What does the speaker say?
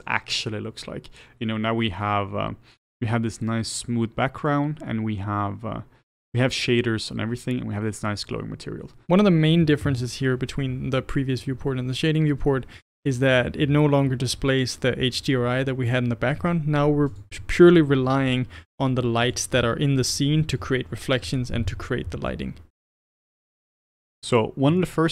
actually looks like. You know, now we have this nice smooth background, and we have shaders on everything, and we have this nice glowing material. One of the main differences here between the previous viewport and the shading viewport is that it no longer displays the HDRI that we had in the background. Now we're purely relying on the lights that are in the scene to create reflections and to create the lighting. So one of the first